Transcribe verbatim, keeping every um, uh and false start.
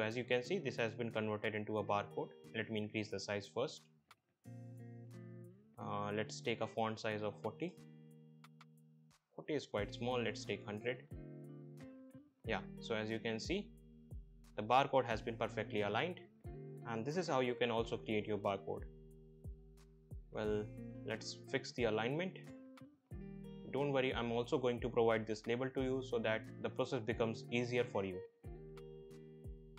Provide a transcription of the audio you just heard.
As you can see, this has been converted into a barcode. Let me increase the size first. Uh, let's take a font size of forty. forty is quite small. Let's take one hundred. Yeah, so as you can see, the barcode has been perfectly aligned, and this is how you can also create your barcode. Well, let's fix the alignment. Don't worry, I'm also going to provide this label to you so that the process becomes easier for you.